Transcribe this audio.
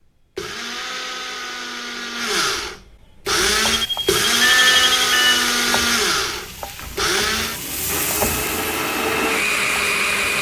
(no speech)